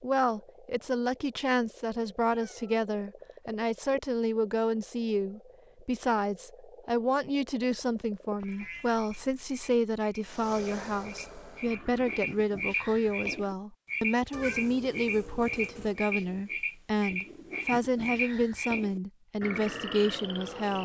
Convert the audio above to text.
Well, it's a lucky chance that has brought us together, and I certainly will go and see you. Besides, I want you to do something for me. Well, since you say that I defile your house, you had better get rid of O Koyo as well." The matter was immediately reported to the governor, and, Fazen having been summoned, an investigation was held.